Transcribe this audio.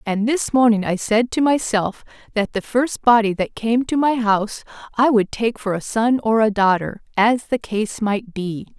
And this morning I said to myself that the first body that came to my house I would take for a son or a daughter, as the case might be.